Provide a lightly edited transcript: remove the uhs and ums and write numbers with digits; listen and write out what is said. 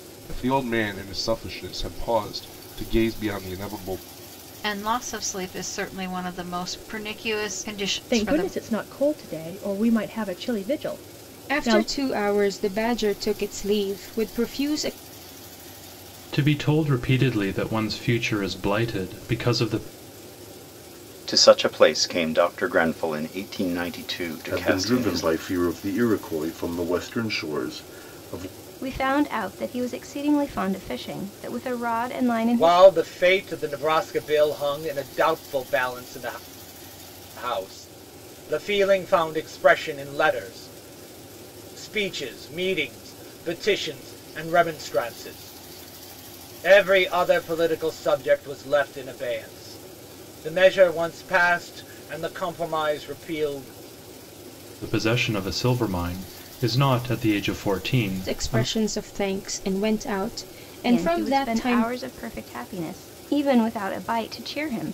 The old man in his selfishness had paused to gaze beyond the inevitable. And loss of sleep is certainly one of the most pernicious conditions. Thank goodness it's not cold today, or we might have a chilly vigil. After 2 hours, the badger took its leave with profuse... To be told repeatedly that one's future is blighted because of the... To such a place came Dr. Grenfell in 1892 to cast been driven by fear of the Iroquois from the western shores of... We found out that he was exceedingly fond of fishing, that with a rod and line in his... While the fate of the Nebraska bill hung in a doubtful balance in the house, the feeling found expression in letters, speeches, meetings, petitions, and remonstrances. Every other political subject was left in abeyance. The measure once passed and the compromise repealed. The possession of a silver mine is not, at the age of 14, expressions of thanks, and went out, and from that time hours of perfect happiness, even without a bite to cheer him.